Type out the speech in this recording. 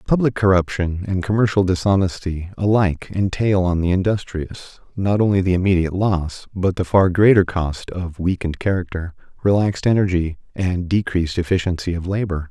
Public corruption and commercial dishonesty alike entail on the industrious not only the immediate loss, but the far greater cost of weakened character, relaxed energy, and decreased efficiency of labor.